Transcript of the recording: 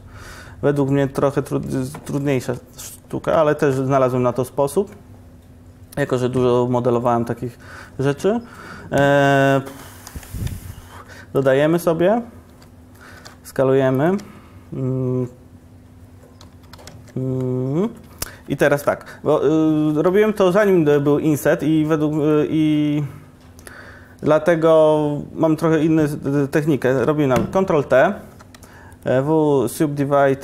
Według mnie trochę trudniejsza sztuka, ale też znalazłem na to sposób, jako że dużo modelowałem takich rzeczy. Dodajemy sobie, skalujemy. I teraz tak, bo robiłem to zanim był inset i dlatego mam trochę inną technikę. Robimy Ctrl-T, W subdivide